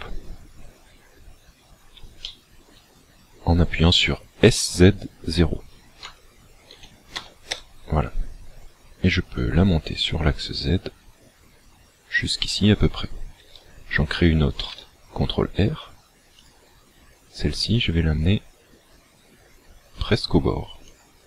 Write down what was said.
en appuyant sur SZ0. Voilà. Et je peux la monter sur l'axe Z jusqu'ici à peu près. J'en crée une autre. CTRL R. Celle-ci, je vais l'amener presque au bord.